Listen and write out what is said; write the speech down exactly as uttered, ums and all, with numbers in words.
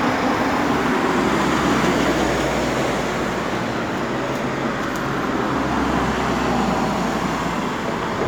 (no speech)